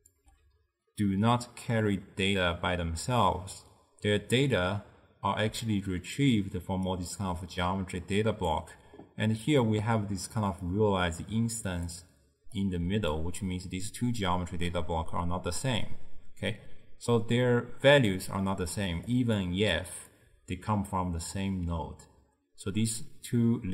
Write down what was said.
do not carry data by themselves. Their data are actually retrieved from all this kind of geometry data block. And here we have this kind of realized instance in the middle, which means these two geometry data blocks are not the same. Okay, so their values are not the same, even if they come from the same node. So these two